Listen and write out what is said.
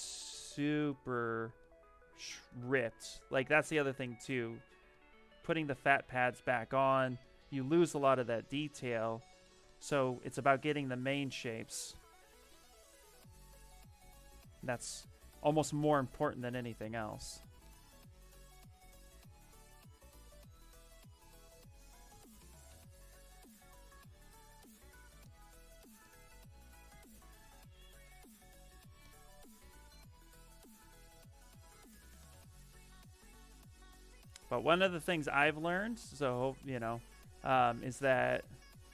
super ripped. Like, that's the other thing too. Putting the fat pads back on, you lose a lot of that detail. So it's about getting the main shapes. That's almost more important than anything else. But one of the things I've learned, so, you know, is that